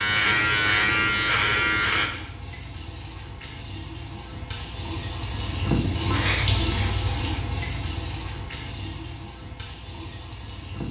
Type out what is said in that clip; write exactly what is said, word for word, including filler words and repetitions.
(no speech)